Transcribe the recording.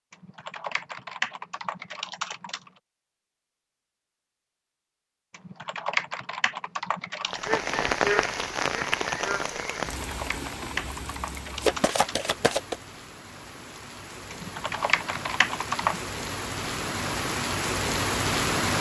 (no speech)